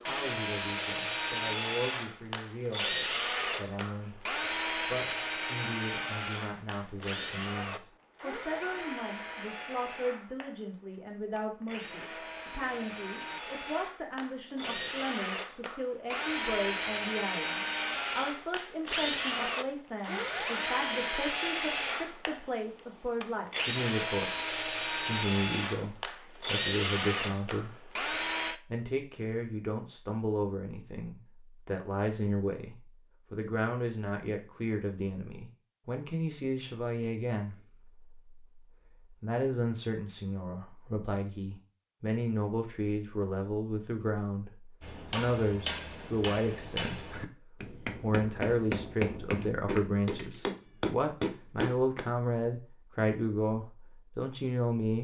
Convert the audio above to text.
How did I do so? So I will walk you through the real ceremony. But indeed, I do not now possess the means. For several months they slaughtered diligently and without mercy. Apparently, it was the ambition of Flemings to kill every bird on the island. Our first impression of Laysan is that the poachers had stripped the place of bird life. Give me reports, continued Eagle, after they had dismounted, and take care you don't stumble over anything that lies in your way, for the ground is not yet cleared of the enemy. When can you see the Chevalier again? That is uncertain, signora, replied he. Many noble trees were levelled with the ground, and others, to a wide extent, were entirely stripped of their upper branches. What, my old comrade, cried Ugo, don't you know me?